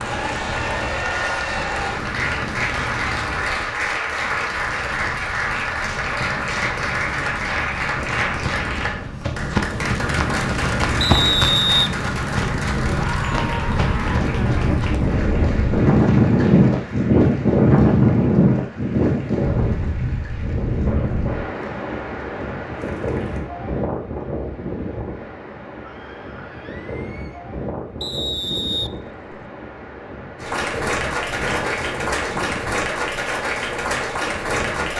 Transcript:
(no speech)